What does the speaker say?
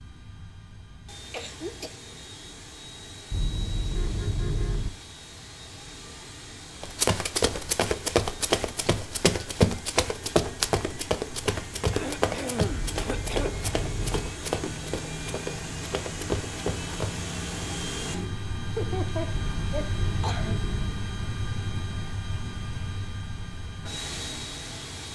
(no speech)